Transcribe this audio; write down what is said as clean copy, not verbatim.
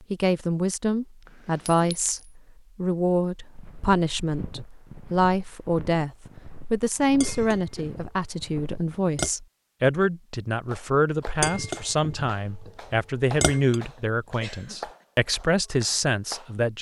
He gave them wisdom, advice, reward, punishment, life or death, with the same serenity of attitude and voice. Edward did not refer to the past for some time after they had renewed their acquaintance, expressed his sense of that